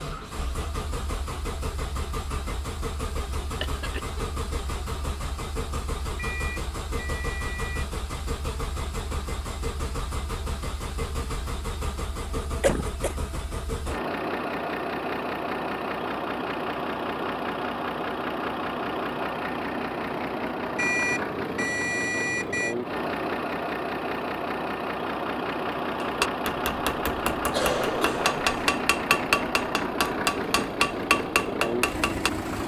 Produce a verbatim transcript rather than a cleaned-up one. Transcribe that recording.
(no speech)